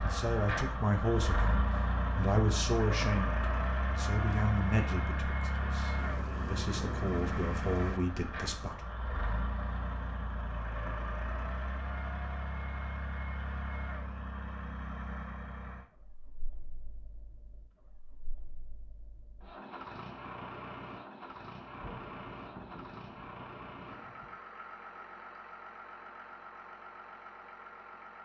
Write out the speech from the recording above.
So I took my horse again, and I was sore ashamed. So began the meddle betwixt us. This is the cause wherefore we did this battle.